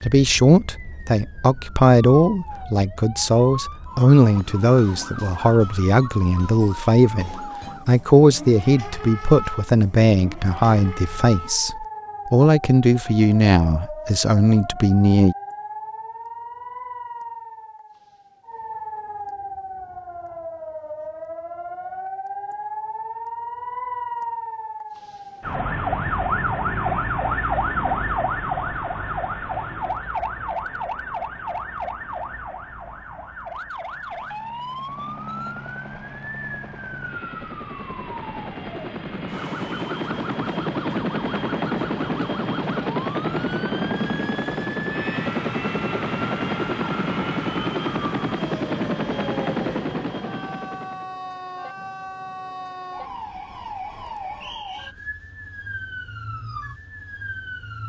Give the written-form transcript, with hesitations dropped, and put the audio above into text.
To be short, they occupied all, like good souls, only to those that were horribly ugly and ill-favoured. They caused their head to be put within a bag to hide their face. All I can do for you now is only to be near you.